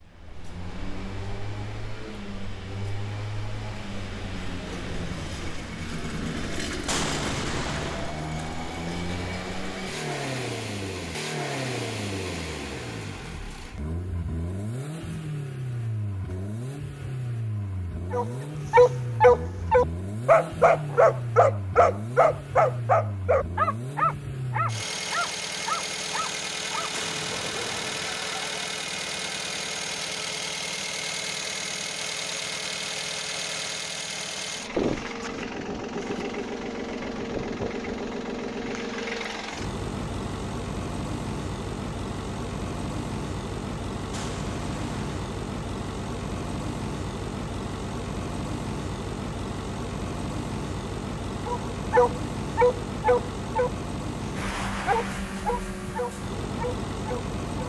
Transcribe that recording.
(no speech)